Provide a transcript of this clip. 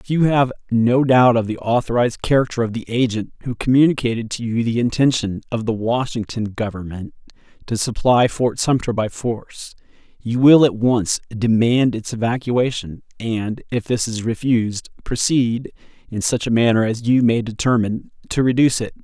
You have no doubt of the authorized character of the agent who communicated to you the intention of the Washington government to supply Fort Sumter by force. You will at once demand its evacuation, and, if this is refused, proceed in such a manner as you may determine to reduce it.